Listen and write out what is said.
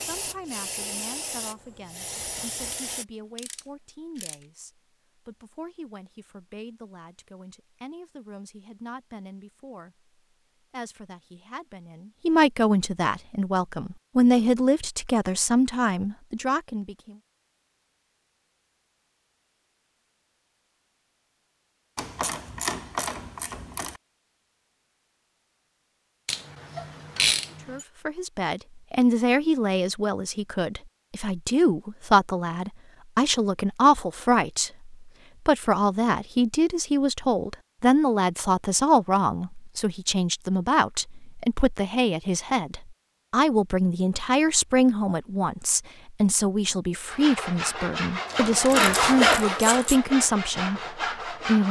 Sometime after, the man set off again and said he should be away 14 days. But before he went, he forbade the lad to go into any of the rooms he had not been in before. As for that he had been in, he might go into that and welcome. When they had lived together some time, the Draken became... turf for his bed, and there he lay as well as he could. "If I do," thought the lad, "I shall look an awful fright." But for all that, he did as he was told. Then the lad thought this all wrong, so he changed them about, and put the hay at his head. "I will bring the entire spring home at once, and so we shall be freed from this burden." The disorder turned to a galloping consumption.